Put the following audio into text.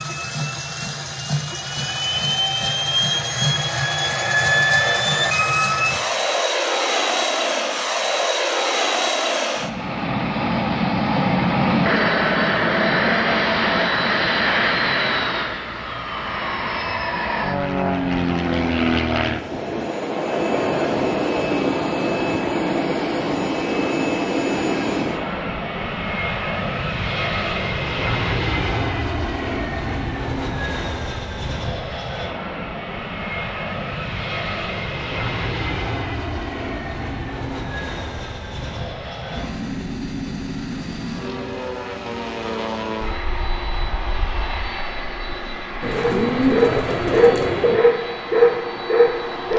(no speech)